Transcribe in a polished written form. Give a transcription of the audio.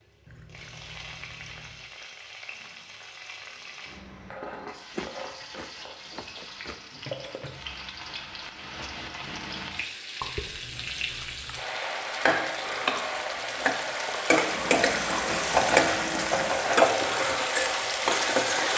(no speech)